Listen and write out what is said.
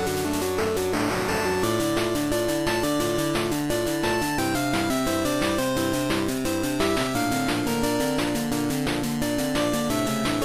(no speech)